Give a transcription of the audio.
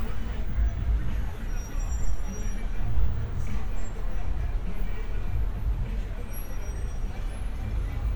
(no speech)